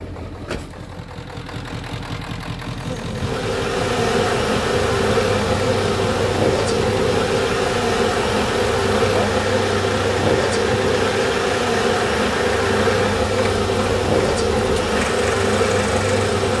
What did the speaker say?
(no speech)